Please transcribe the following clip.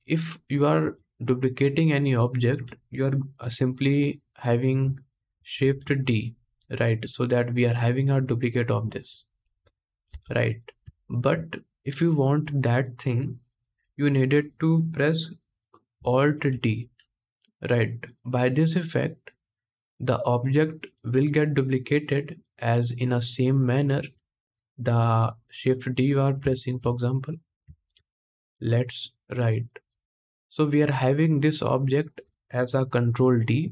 if you are duplicating any object, you are simply having Shift D, right? So that we are having a duplicate of this, right? But if you want that thing, you needed to press Alt D, right? By this effect, the object will get duplicated as in a same manner. The Shift D you are pressing, for example, let's write. So we are having this object as a Control D,